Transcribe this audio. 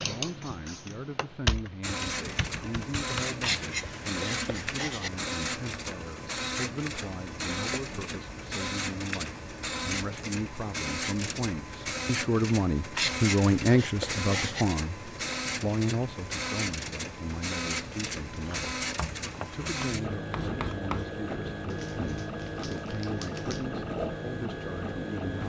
At all times, the art of defending the hands and face, and indeed the whole body, from resting of heated iron and intense fire, has been applied to the nobler purpose of saving human life and rescuing property from the flames. Short of money, and growing anxious about the farm, longing also to throw myself and my noble steep into metal, I took advantage of Mrs. Warren's interest in the thing to obtain my admittance and full discharge from even the